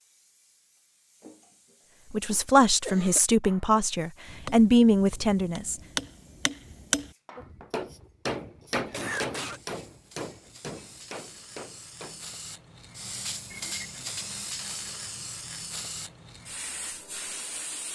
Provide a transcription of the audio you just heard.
which was flushed from his stooping posture and beaming with tenderness.